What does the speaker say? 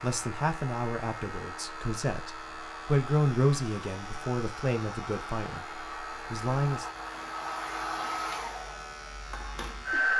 Less than half an hour afterwards, Cosette, who had grown rosy again before the flame of the good fire, was lying